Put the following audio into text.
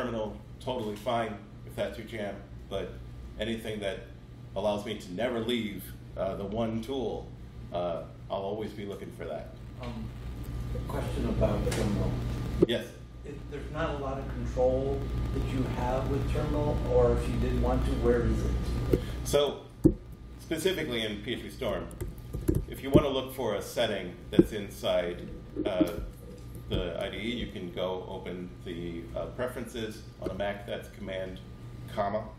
terminal, totally fine if that's your jam, but anything that allows me to never leave the one tool, I'll always be looking for that. A question about terminal. Yes. There's not a lot of control that you have with terminal, or if you did want to, where is it? So, specifically in PHP Storm, if you want to look for a setting that's inside the IDE, you can go open the preferences on a Mac. That's Command, comma,